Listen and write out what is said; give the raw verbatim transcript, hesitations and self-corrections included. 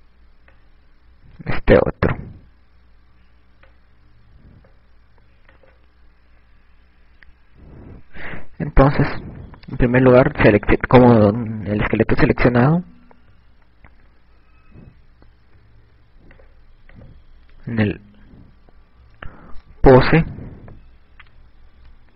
Este otro. Entonces, en primer lugar, como el esqueleto seleccionado, en el pose